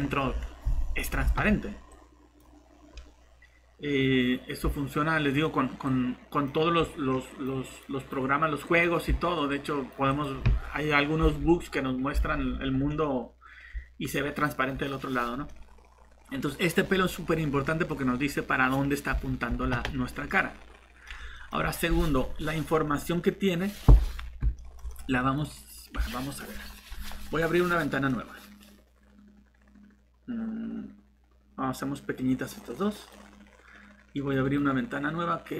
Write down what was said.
dentro es transparente. Eso funciona, les digo, con todos los programas, los juegos y todo. De hecho, hay algunos bugs que nos muestran el mundo y se ve transparente del otro lado, ¿no? Entonces, este pelo es súper importante porque nos dice para dónde está apuntando nuestra cara. Ahora, segundo, la información que tiene, vamos a ver. Voy a abrir una ventana nueva. Hacemos pequeñitas estas dos. Y voy a abrir una ventana nueva que